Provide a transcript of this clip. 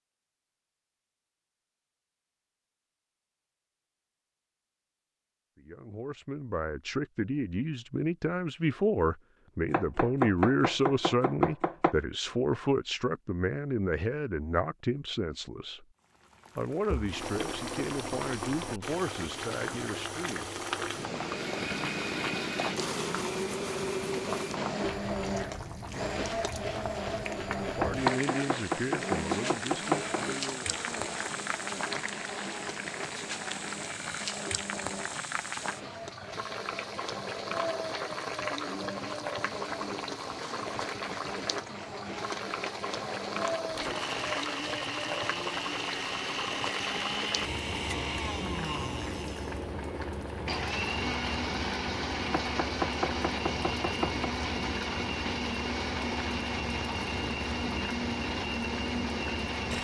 The young horseman, by a trick that he had used many times before, made the pony rear so suddenly that his forefoot struck the man in the head and knocked him senseless. On one of these trips, he came upon a group of horses tied near a stream. Indians appeared from a little distance.